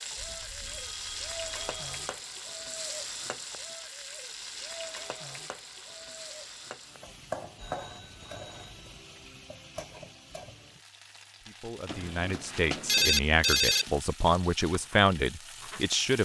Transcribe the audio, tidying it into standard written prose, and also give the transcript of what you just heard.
Of the United States in the aggregate, upon which it was founded, it should have